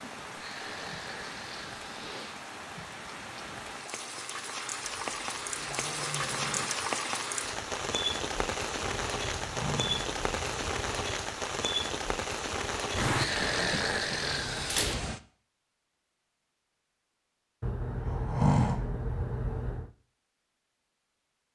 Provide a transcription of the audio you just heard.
(no speech)